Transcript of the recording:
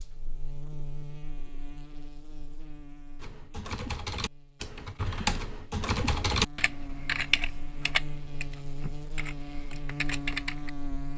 (no speech)